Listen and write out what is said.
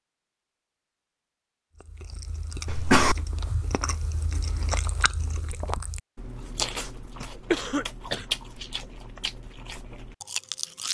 (no speech)